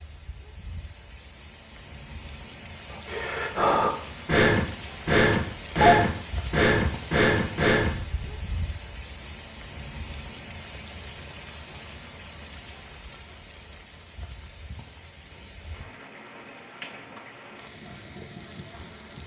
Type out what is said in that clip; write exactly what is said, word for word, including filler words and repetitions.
(no speech)